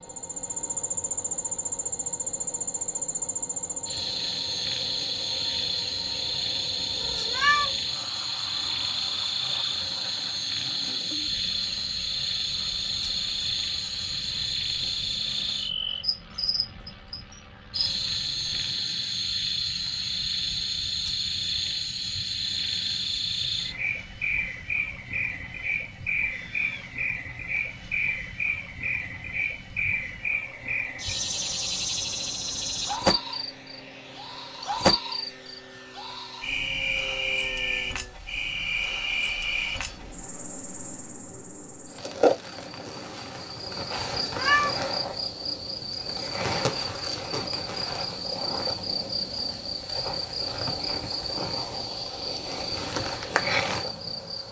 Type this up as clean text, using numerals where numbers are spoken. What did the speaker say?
(no speech)